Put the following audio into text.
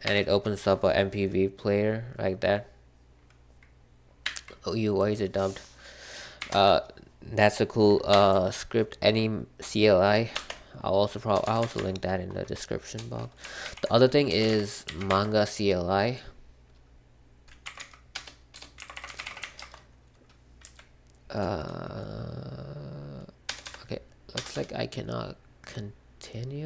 and it opens up a MPV player like that. Oh, why is it dumped? That's a cool script, Anim CLI. I'll also link that in the description box. The other thing is Manga CLI. Okay, looks like I cannot continue.